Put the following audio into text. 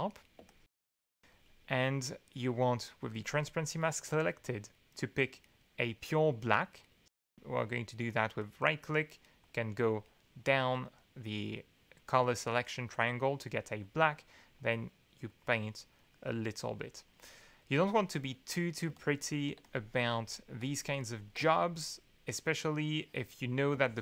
and you want, with the transparency mask selected, to pick a pure black. We're going to do that with right click. You can go down the color selection triangle to get a black, then you paint a little bit. You don't want to be too pretty about these kinds of jobs, especially if you know that the